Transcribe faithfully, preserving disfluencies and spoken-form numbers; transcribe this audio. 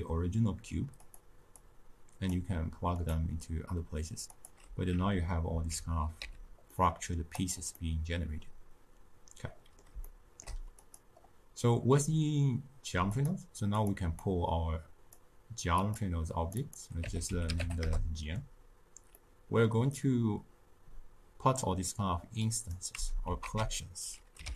the origin of cube, and you can plug them into other places. But now you have all these kind of fractured pieces being generated. Okay. So within geometry nodes, so now we can pull our geometry nodes objects. Let's just uh, name the geom. We're going to put all these kind of instances or collections